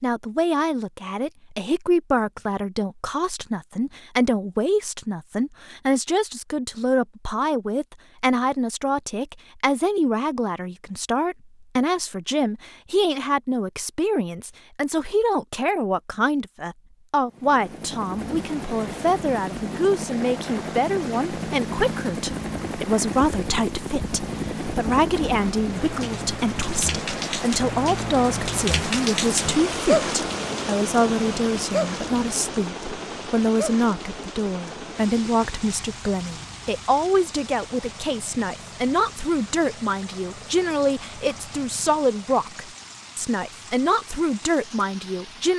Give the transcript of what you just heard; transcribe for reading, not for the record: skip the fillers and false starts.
Now, the way I look at it, a hickory bark ladder don't cost nothing and don't waste nothing, and it's just as good to load up a pie with and hide in a straw tick as any rag ladder you can start. And as for Jim, he ain't had no experience, and so he don't care what kind of a... Oh, why, Tom, we can pull a feather out of a goose and make him a better one, and quicker too. It was a rather tight fit, but Raggedy Andy wiggled and twisted until all the dolls could see him with his 2 feet. I was already dozing, but not asleep, when there was a knock at the door, and in walked Mr. Glennie. They always dig out with a case knife, and not through dirt, mind you. Generally, it's through solid rock. Knife, and not through dirt, mind you.